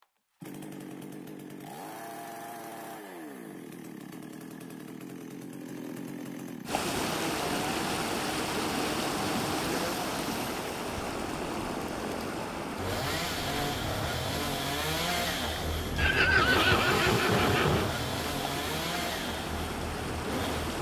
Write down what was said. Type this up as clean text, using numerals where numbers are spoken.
(no speech)